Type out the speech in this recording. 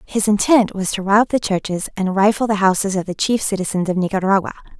His intent was to rob the churches and rifle the houses of the chief citizens of Nicaragua,